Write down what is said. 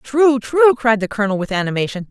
"True, true," cried the colonel with animation.